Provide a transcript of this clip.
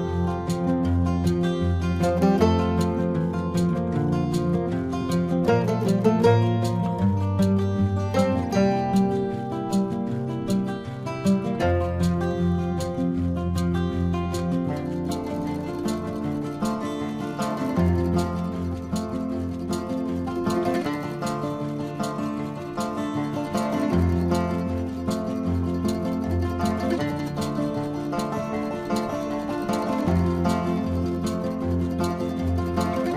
(no speech)